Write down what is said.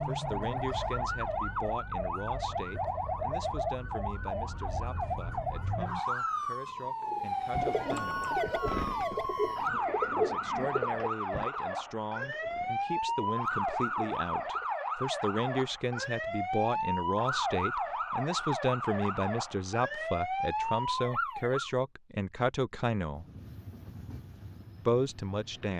First, the reindeer skins had to be bought in a raw state, and this was done for me by Mr. Zapfa at Tromsø, Perestrok, and Kautokeino. It is extraordinarily light and strong, and keeps the wind completely out. First, the reindeer skins had to be bought in a raw state, and this was done for me by Mr. Zapfa at Tromsø, Perestrok, and Kautokeino. Bows to much damage.